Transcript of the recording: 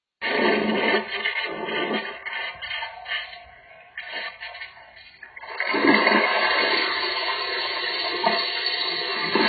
(no speech)